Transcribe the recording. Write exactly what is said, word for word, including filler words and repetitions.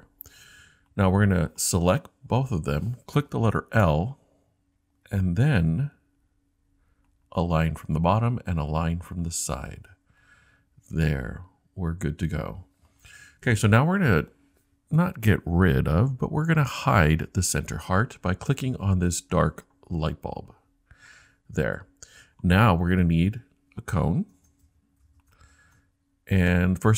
Now we're going to select both of them, click the letter L, and then a line from the bottom and a line from the side. There, we're good to go. Okay, so now we're going to not get rid of, but we're going to hide the center heart by clicking on this dark light bulb. There. Now we're going to need a cone. And first